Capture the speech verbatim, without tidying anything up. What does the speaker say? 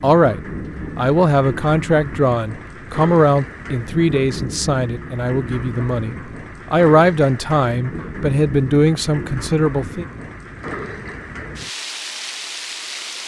All right, I will have a contract drawn. Come around in three days and sign it, and I will give you the money. I arrived on time, but had been doing some considerable thinking.